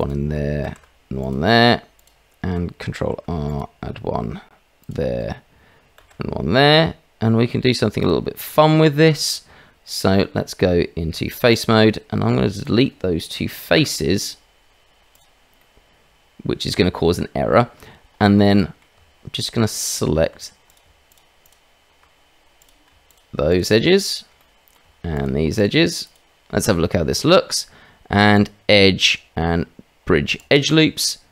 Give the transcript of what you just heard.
one in there and one there, and Control R, add one there and one there, and we can do something a little bit fun with this. So let's go into face mode, and I'm going to delete those two faces, which is going to cause an error, and then I'm just going to select those edges and these edges. Let's have a look how this looks, and edge and bridge edge loops.